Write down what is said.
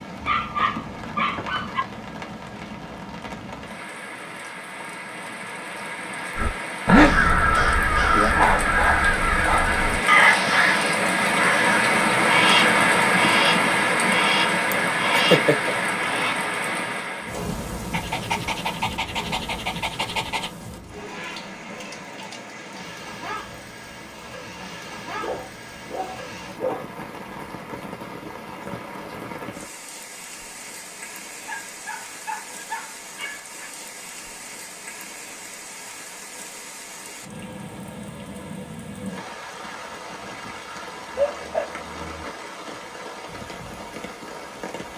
(no speech)